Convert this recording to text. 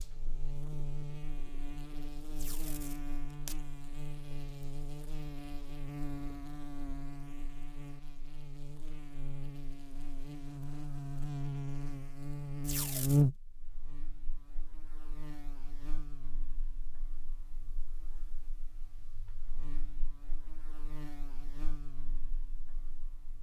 (no speech)